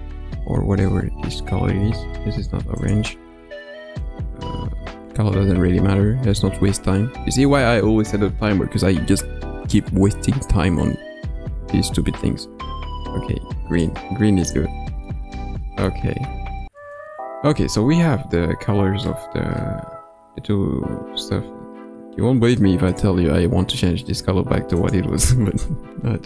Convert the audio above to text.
or whatever this color is. This is not orange. Color doesn't really matter. Let's not waste time. You see why I always set a timer? Because I just keep wasting time on these stupid things. Okay, green. Green is good. Okay. Okay, so we have the colors of the two stuff. You won't believe me if I tell you I want to change this color back to what it was, but